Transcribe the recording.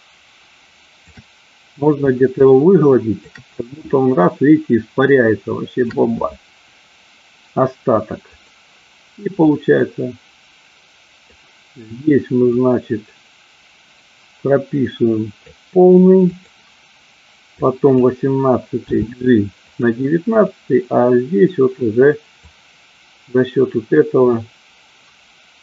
Можно где-то его выгладить, как будто он раз, видите, испаряется, вообще бомба. Остаток. И получается, здесь мы, значит, прописываем полный, потом 18-й G на 19-й, а здесь вот уже за счет вот этого